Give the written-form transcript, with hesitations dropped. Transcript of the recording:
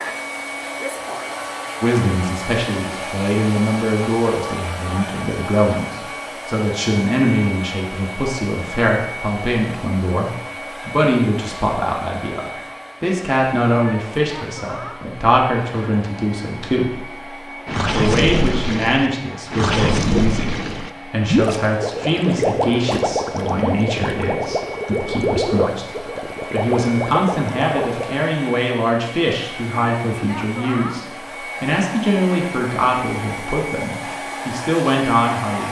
Wisdom is especially played in the number of doors they have entered the ground, so that should an enemy in the shape of a pussy or a ferret pop in at one door, Bunny would just pop out at the other. This cat not only fished herself, but taught her children to do so too. The way in which she managed this was very amusing, and shows how extremely sagacious and by nature it is, the keeper's most. But he was in the constant habit of carrying away large fish to hide for future use. And as he generally forgot where he had put them, he still went on hiding